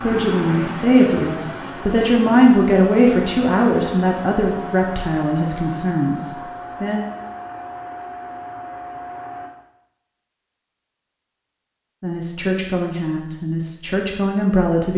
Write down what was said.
heard you when I saved you, but that your mind will get away for 2 hours from that other reptile and his concerns. Then his church-going hat and his church-going umbrella to be